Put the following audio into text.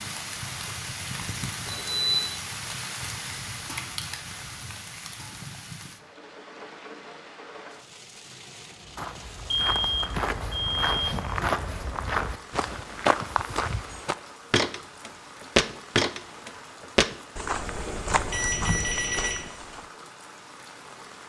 (no speech)